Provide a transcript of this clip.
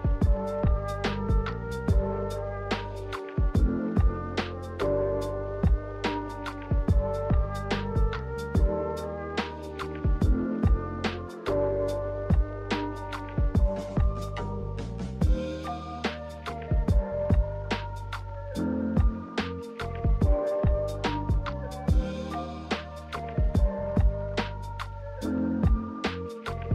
(no speech)